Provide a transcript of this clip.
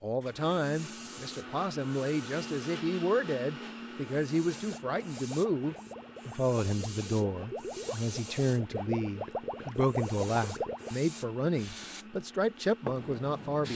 All the time, Mr. Possum lay just as if he were dead, because he was too frightened to move. I followed him to the door, and as he turned to leave, he broke into a laugh, made for running. But Striped Chipmunk was not far behind.